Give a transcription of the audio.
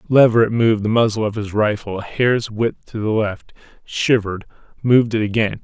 Leverett moved the muzzle of his rifle a hair's width to the left, shivered, moved it again,